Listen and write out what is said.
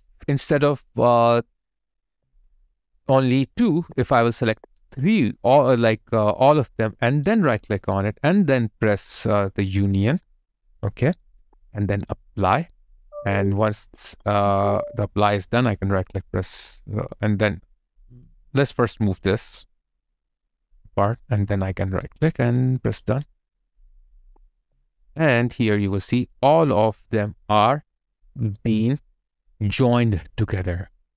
instead of only 2, if I will select 3, or all of them, and then right click on it, and then press the union, okay, and then apply. And once the apply is done, I can right click, press, and then let's first move this part, and then I can right click and press done. And here you will see all of them are being joined together.